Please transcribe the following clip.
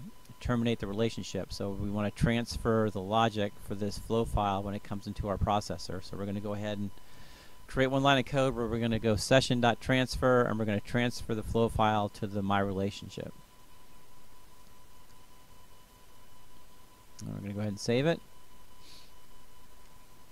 terminate the relationship. So we want to transfer the logic for this flow file when it comes into our processor. So we're going to go ahead and create one line of code where we're going to go session.transfer, and we're going to transfer the flow file to the my relationship. And we're going to go ahead and save it.